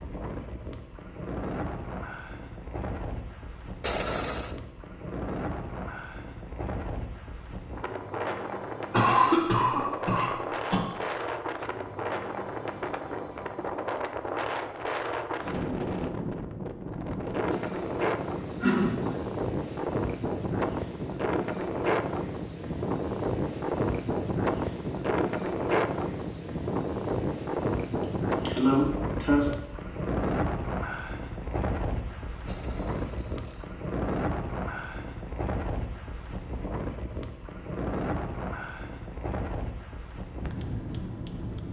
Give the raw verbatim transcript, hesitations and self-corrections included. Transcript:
Hello, test.